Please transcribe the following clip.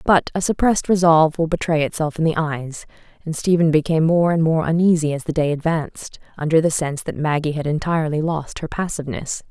But a suppressed resolve will betray itself in the eyes, and Stephen became more and more uneasy as the day advanced, under the sense that Maggie had entirely lost her passiveness.